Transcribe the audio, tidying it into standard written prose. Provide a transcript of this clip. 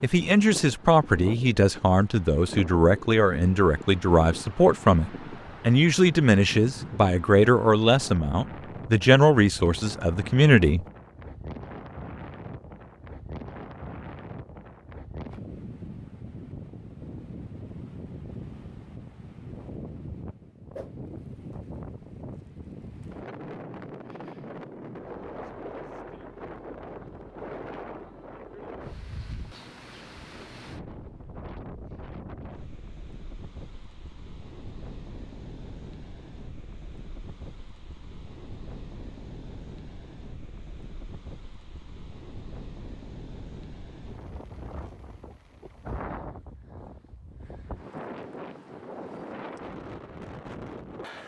If he injures his property, he does harm to those who directly or indirectly derive support from it, and usually diminishes, by a greater or less amount, the general resources of the community.